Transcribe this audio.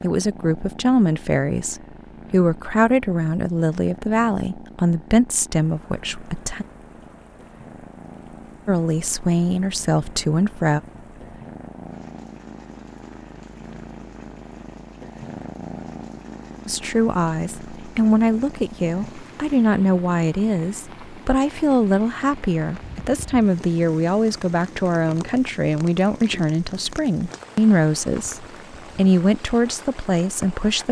It was a group of gentlemen fairies who were crowded around a lily of the valley, on the bent stem of which a tiny girl swaying herself to and fro. True eyes, and when I look at you, I do not know why it is, but I feel a little happier. At this time of the year, we always go back to our own country, and we don't return until spring. Roses. And he went towards the place and pushed the